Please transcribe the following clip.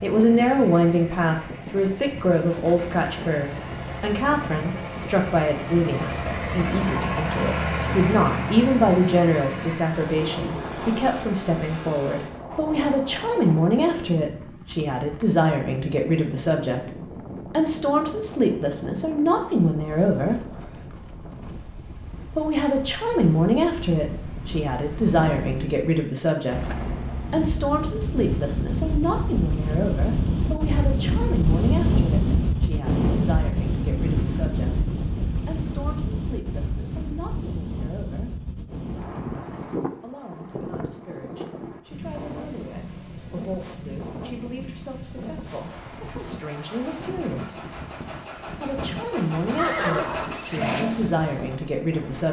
It was a narrow winding path through a thick grove of old Scotch firs, and Catherine, struck by its gloomy aspect, and eager to enter it, could not, even by the general's disapprobation, be kept from stepping forward. "But we have a charming morning after it," she added, desiring to get rid of the subject; "and storms and sleeplessness are nothing when they are over." Alarmed but not discouraged, she tried in another way. A bolt flew, and she believed herself successful. But how strangely mysterious! "Have a charming morning after it," she added, desiring to get rid of the subject.